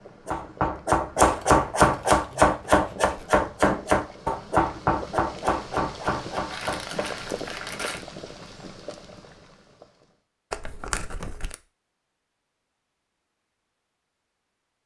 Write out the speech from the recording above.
(no speech)